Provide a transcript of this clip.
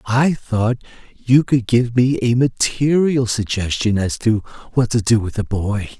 I thought you could give me a material suggestion as to what to do with the boy.